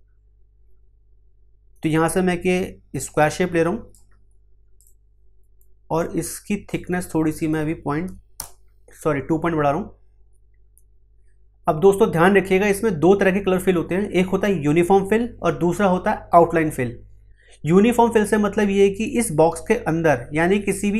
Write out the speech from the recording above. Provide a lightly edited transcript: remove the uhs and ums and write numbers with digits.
तो यहाँ से मैं कि स्क्वायर शेप ले रहा हूँ और इसकी थिकनेस थोड़ी सी मैं अभी 2 पॉइंट बढ़ा रहा हूँ। अब दोस्तों ध्यान रखिएगा, इसमें 2 तरह के कलर फिल होते हैं, एक होता है यूनिफॉर्म फिल और दूसरा होता है आउटलाइन फिल। यूनिफॉर्म फिल से मतलब ये है कि इस बॉक्स के अंदर यानी किसी भी